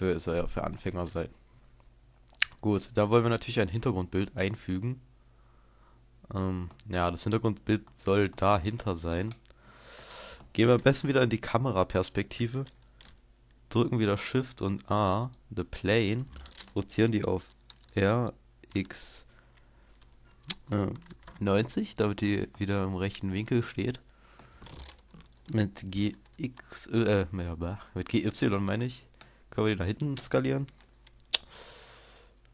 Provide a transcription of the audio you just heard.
soll ja für Anfänger sein. Gut, da wollen wir natürlich ein Hintergrundbild einfügen. Ja, das Hintergrundbild soll dahinter sein. Gehen wir am besten wieder in die Kameraperspektive. Drücken wieder Shift und A, the plane, rotieren die auf RX 90, damit die wieder im rechten Winkel steht. Mit GY meine ich, können wir die nach hinten skalieren.